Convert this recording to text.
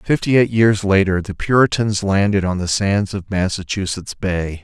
58 years later, the Puritans landed on the sands of Massachusetts Bay.